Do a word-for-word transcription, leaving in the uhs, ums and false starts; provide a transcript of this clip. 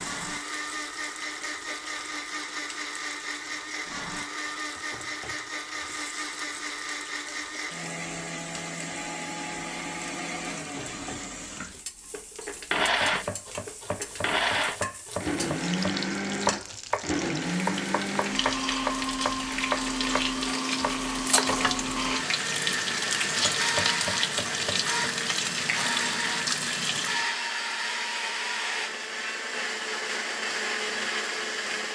(no speech)